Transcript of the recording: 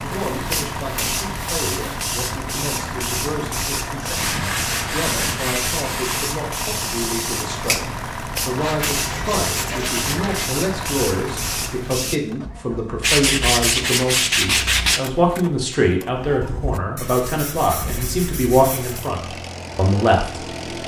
Because hidden from the profane eyes of the multitude. I was walking in the street, out there at the corner, about 10 o'clock, and he seemed to be walking in front, on the left.